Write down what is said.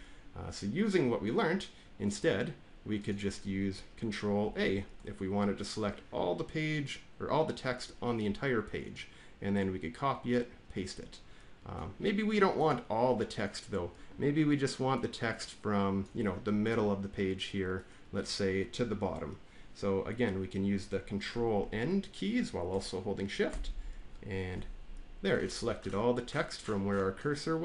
So using what we learned, instead, we could just use Control-A if we wanted to select all the page or all the text on the entire page, and then we could copy it, paste it. Maybe we don't want all the text though. Maybe we just want the text from, you know, the middle of the page here, let's say, to the bottom. So again, we can use the Control-End keys while also holding Shift, and there, it selected all the text from where our cursor was.